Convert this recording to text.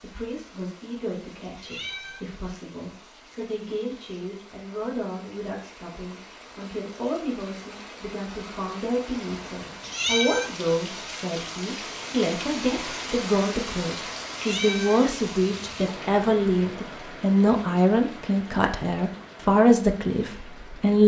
The priest was eager to catch it, if possible, so they gave chase and rode on without stopping until all the horses began to founder to each other. "I want to go," said he. "Let her get the gold crow. She's the worst witch that ever lived, and no iron can cut her far as the cliff." And